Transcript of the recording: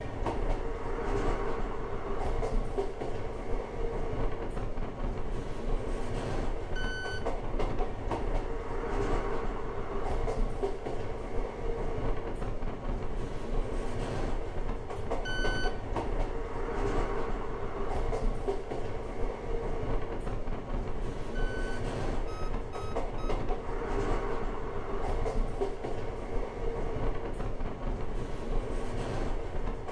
(no speech)